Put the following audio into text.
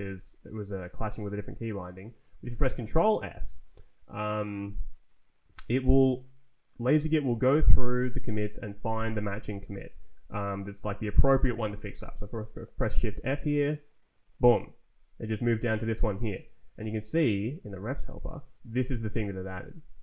is it was clashing with a different key binding. If you press Control S, LaserGit will go through the commits and find the matching commit that's like the appropriate one to fix up. So if I press Shift F here, boom, it just moved down to this one here. And you can see in the refs helper, this is the thing that it added.